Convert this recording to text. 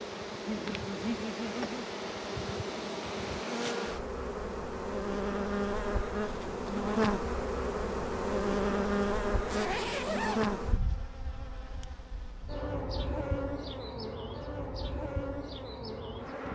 (no speech)